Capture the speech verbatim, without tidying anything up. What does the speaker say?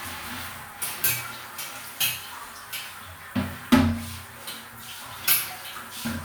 (no speech)